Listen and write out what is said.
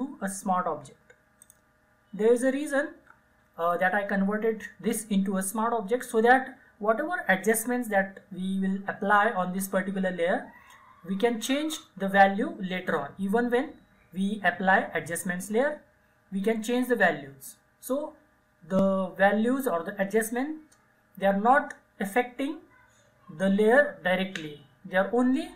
a smart object. There is a reason that I converted this into a smart object, so that whatever adjustments that we will apply on this particular layer, we can change the value later on. Even when we apply adjustments layer, we can change the values. So the values or the adjustment, they are not affecting the layer directly. They are only